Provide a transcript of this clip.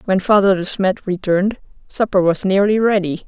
When Father De Smet returned, supper was nearly ready.